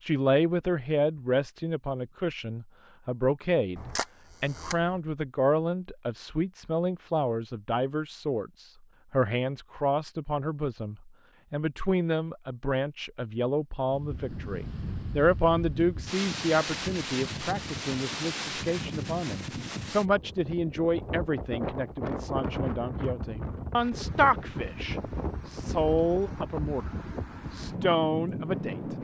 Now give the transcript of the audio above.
She lay with her head resting upon a cushion of brocade, and crowned with a garland of sweet-smelling flowers of divers sorts, her hands crossed upon her bosom, and between them a branch of yellow palm of victory. Thereupon the Duke seized the opportunity of practising this mystification upon him, so much did he enjoy everything connected with Sancho and Don Quixote. On stockfish, soul of a mortar, stone of a date,